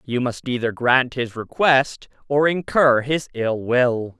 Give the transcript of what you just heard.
You must either grant his request or incur his ill will.